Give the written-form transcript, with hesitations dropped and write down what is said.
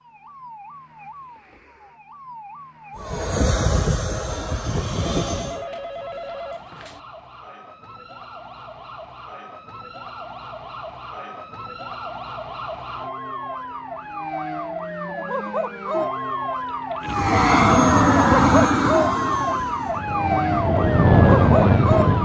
(no speech)